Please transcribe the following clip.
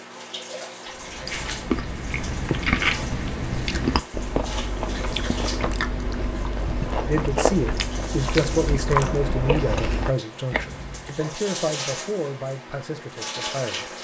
It would seem is just what we stand most in need of at the present juncture. It's been purified before by Pisistratus the tyrant,